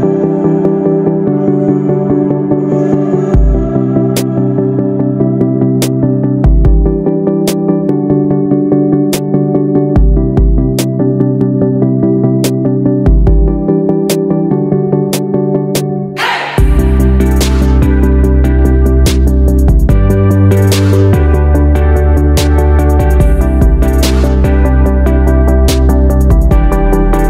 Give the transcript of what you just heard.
(no speech)